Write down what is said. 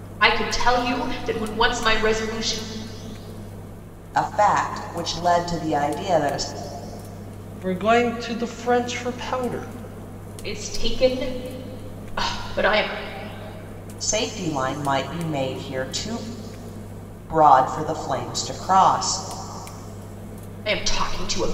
I could tell you that when once my resolution... A fact which led to the idea that... We're going to the French for powder. It's taken... but I am... Safety line might be made here too broad for the flames to cross. I am talking to a